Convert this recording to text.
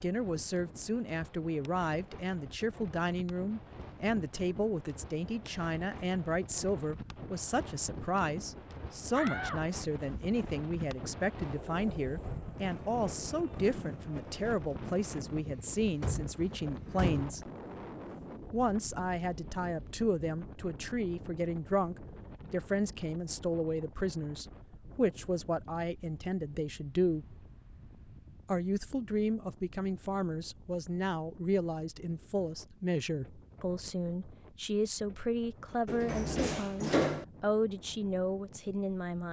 Dinner was served soon after we arrived, and the cheerful dining room and the table with its dainty china and bright silver was such a surprise, so much nicer than anything we had expected to find here, and all so different from the terrible places we had seen since reaching the plains. Once I had to tie up 2 of them to a tree for getting drunk. Their friends came and stole away the prisoners, which was what I intended they should do. Our youthful dream of becoming farmers was now realized in fullest measure. Soon. She is so pretty, clever, and so kind. Oh, did she know what's hidden in my mind?